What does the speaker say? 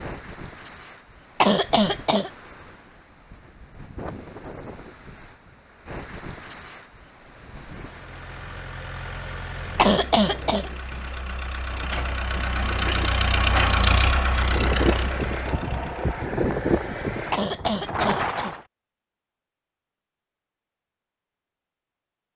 (no speech)